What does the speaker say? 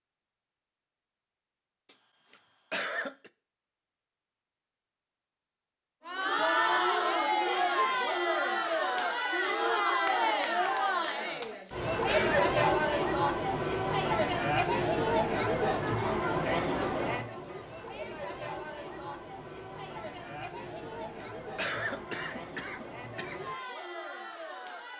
(no speech)